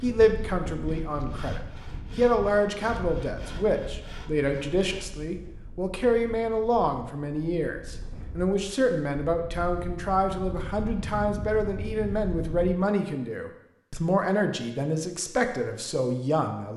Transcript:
He lived comfortably on credit. He had a large capital debt, which, laid out judiciously, will carry a man along for many years, and in which certain men about town contrive to live 100 times better than even men with ready money can do, with more energy than is expected of so young a